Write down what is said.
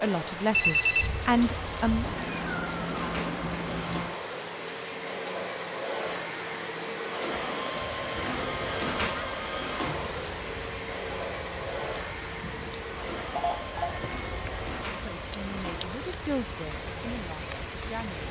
a lot of letters. And placed in the neighbourhood of Dillsborough in the last week of January.